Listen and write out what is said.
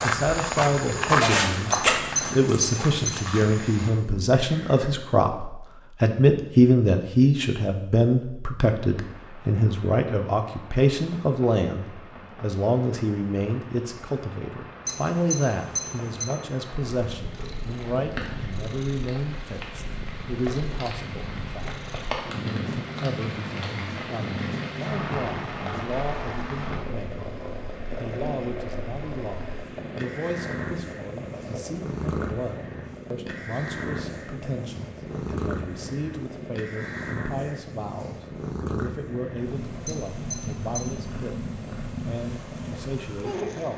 To satisfy the husbandman, it was sufficient to guarantee him possession of his crop, admit even that he should have been protected in his right of occupation of land as long as he remained its cultivator; finally, that, inasmuch as possession in right can never remain fixed, it is impossible, in fact, that anything ever be found abrogated or abroad in the law of the infinite man, a law which is not a law. The voice of history, the seething of blood, first monstrous pretensions, has received with favor impious vows, as if it were able to fill up a bottomless pit, and to satiate hell.